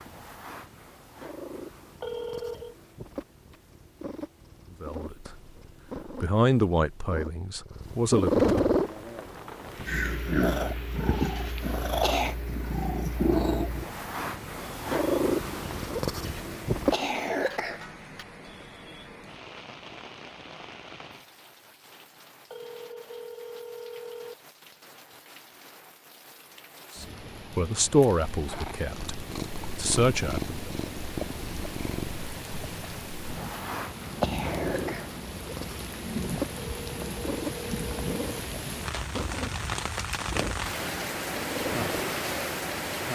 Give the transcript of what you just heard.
Velvet. Behind the white palings was a little girl. Where the store apples were kept, to search out them.